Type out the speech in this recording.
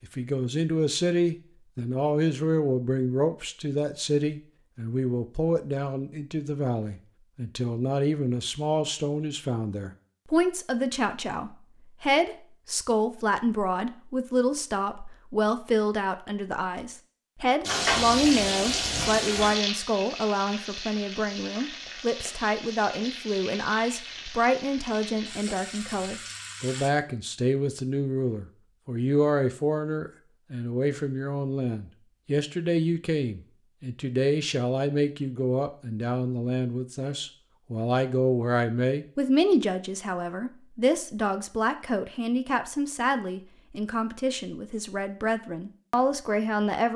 If he goes into a city, then all Israel will bring ropes to that city, and we will pull it down into the valley until not even a small stone is found there. Points of the Chow Chow. Head, skull flat and broad, with little stop, well filled out under the eyes. Head, long and narrow, slightly wider than skull, allowing for plenty of brain room. Lips tight without any flew, and eyes bright and intelligent and dark in color. Go back and stay with the new ruler, for you are a foreigner and away from your own land. Yesterday you came, and today shall I make you go up and down the land with us, while I go where I may? With many judges, however, this dog's black coat handicaps him sadly in competition with his red brethren. Smallest greyhound that ever